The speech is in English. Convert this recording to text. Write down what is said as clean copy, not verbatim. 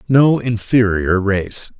No inferior race.